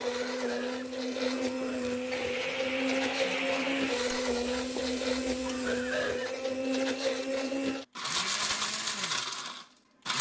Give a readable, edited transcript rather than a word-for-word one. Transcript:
(no speech)